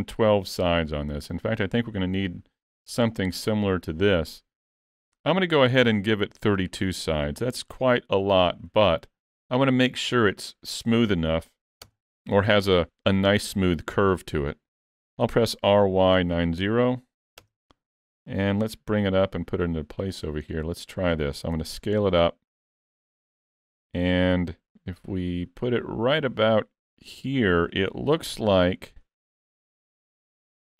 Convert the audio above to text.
12 sides on this. In fact, I think we're going to need something similar to this. I'm going to go ahead and give it 32 sides. That's quite a lot, but I want to make sure it's smooth enough or has a nice smooth curve to it. I'll press RY90 and let's bring it up and put it into place over here. Let's try this. I'm going to scale it up, and if we put it right about here, it looks like